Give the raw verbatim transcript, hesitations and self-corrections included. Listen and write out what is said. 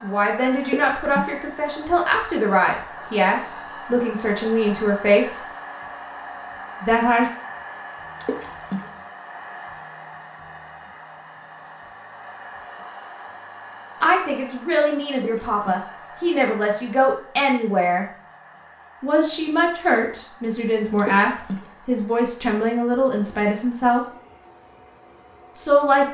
"Why then did you not put off your confession till after the ride?" he asked, looking searchingly into her face. "That I... I think it's really mean of your papa. He never lets you go anywhere." "Was she much hurt?" Mister Dinsmore asked, his voice trembling a little in spite of himself. "So like